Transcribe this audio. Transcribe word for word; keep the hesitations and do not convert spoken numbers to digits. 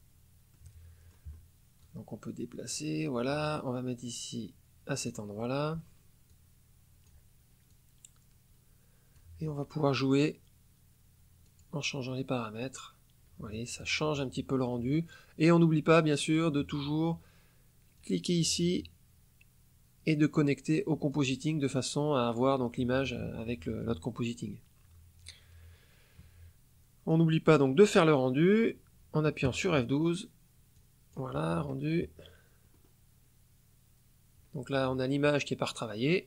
Donc on peut déplacer, voilà, on va mettre ici à cet endroit-là. Et on va pouvoir jouer en changeant les paramètres. Vous voyez, ça change un petit peu le rendu. Et on n'oublie pas, bien sûr, de toujours cliquer ici et de connecter au compositing de façon à avoir donc l'image avec l'autre compositing. On n'oublie pas donc de faire le rendu en appuyant sur F douze. Voilà, rendu. Donc là, on a l'image qui est pas retravaillée.